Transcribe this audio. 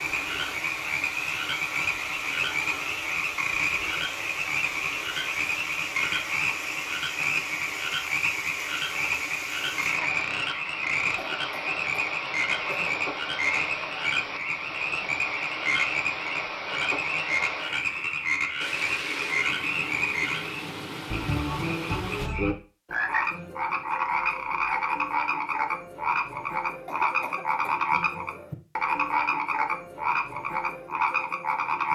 (no speech)